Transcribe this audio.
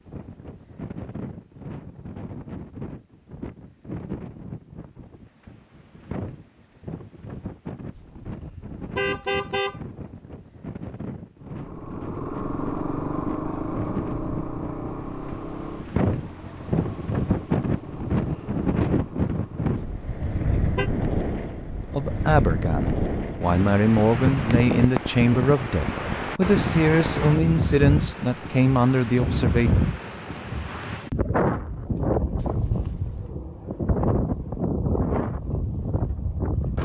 Of Abergann, while Mary Morgan lay in the chamber of death, with a series of incidents that came under the observation.